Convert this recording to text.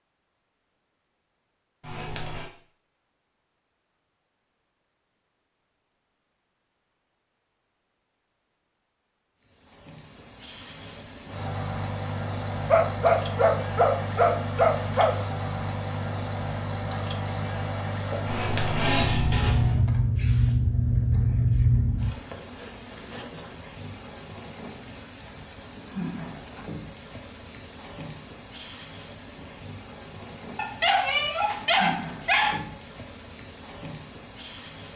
(no speech)